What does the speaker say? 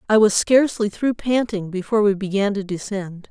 I was scarcely through panting before we began to descend.